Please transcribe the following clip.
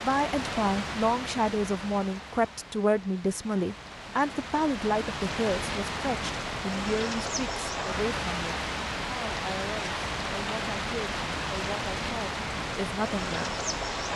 By and by, long shadows of morning crept toward me dismally, and the pallid light of the hills was stretched in weary streaks away from me. How I arose, or what I did, or what I thought, is nothing now.